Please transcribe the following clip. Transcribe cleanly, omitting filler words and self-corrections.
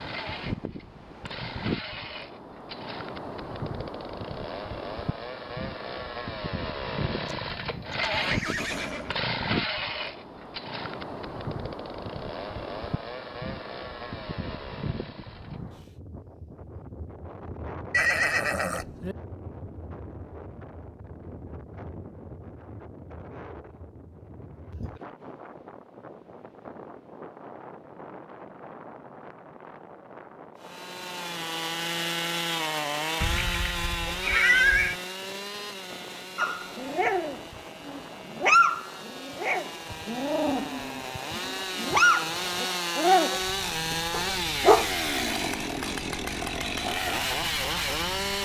(no speech)